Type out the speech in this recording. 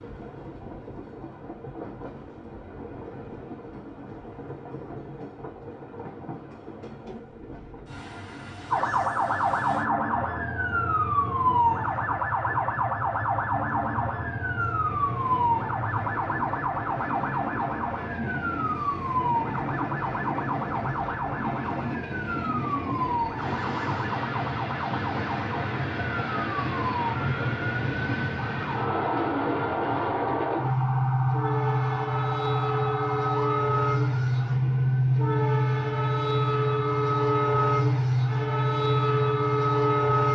(no speech)